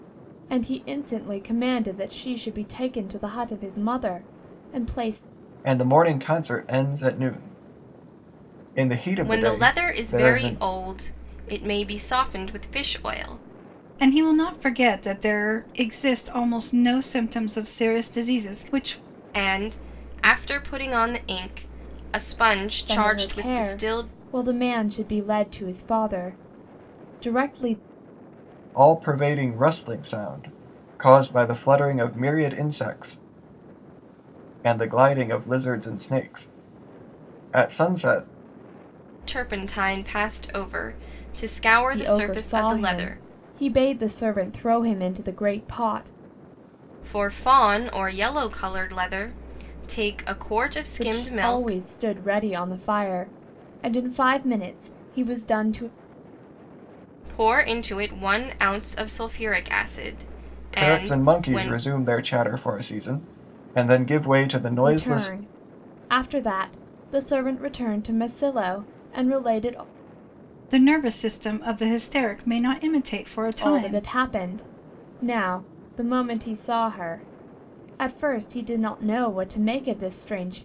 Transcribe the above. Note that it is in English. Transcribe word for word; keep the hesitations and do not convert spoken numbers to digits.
And he instantly commanded that she should be taken to the hut of his mother, and placed. And the morning concert ends at noon. In the heat of the day, when the leather is very an... old, it may be softened with fish oil. And he will not forget that there exist almost no symptoms of serious diseases, which... And, after putting on the ink, a sponge charged with distilled... Well, the man should be led to his father. Directly... all-pervading rustling sound, caused by the fluttering of myriad insects and the gliding of lizards and snakes. At sunset, turpentine passed over to scour the, the surface of the leather. Him. He bade the servant throw him into the great pot. For fawn or yellow-colored leather, take a quart of skimmed which milk. Always stood ready on the fire, and in five minutes he was done to. Pour into it one ounce of sulfuric acid. Parrots and, and monkeys when... resume their chatter for a season, and then give way to the noiseless... Return. After that, the servant returned to Massillo, and related... The nervous system of the hysteric may not imitate for a time all that had happened. Now, the moment he saw her... At first he did not know what to make of this strange...